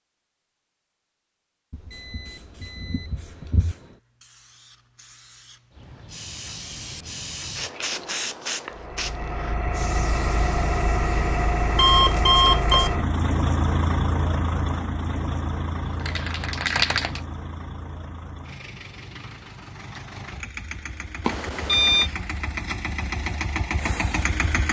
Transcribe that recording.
(no speech)